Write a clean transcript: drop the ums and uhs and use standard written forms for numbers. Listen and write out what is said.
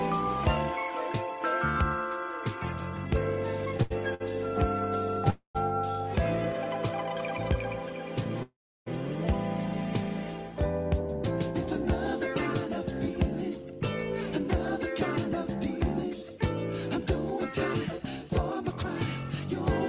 (no speech)